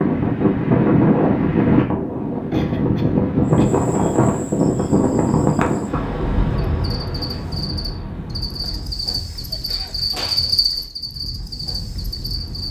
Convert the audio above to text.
(no speech)